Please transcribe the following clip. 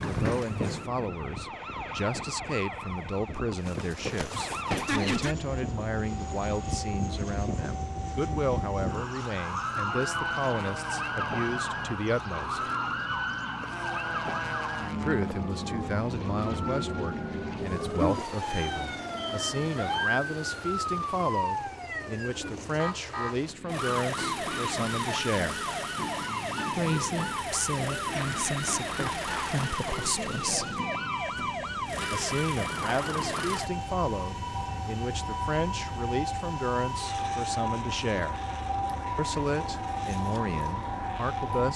Lebeau and his followers just escaped from the dull prison of their ships, were intent on admiring the wild scenes around them. Goodwill, however, remained, and this the colonists abused to the utmost. In truth, it was 2,000 miles westward, and its wealth of fable. A scene of ravenous feasting followed, in which the French, released from durance, were summoned to share. Crazy, absurd, nonsensical, and preposterous. A scene of ravenous feasting followed, in which the French, released from durance, were summoned to share. Ursulit in Mauryan, Arquebus